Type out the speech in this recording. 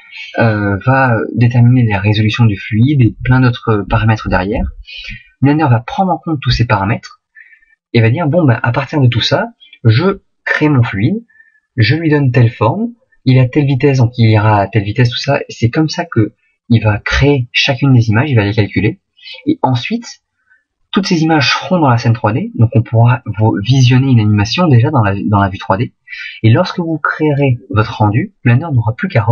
va déterminer la résolution du fluide et plein d'autres paramètres derrière. Blender va prendre en compte tous ces paramètres et va dire bon ben à partir de tout ça, je crée mon fluide, je lui donne telle forme, il a telle vitesse, donc il ira à telle vitesse, tout ça. C'est comme ça que il va créer chacune des images, il va les calculer. Et ensuite, toutes ces images seront dans la scène 3D, donc on pourra visionner une animation déjà dans la vue 3D. Et lorsque vous créerez votre rendu, Blender n'aura plus qu'à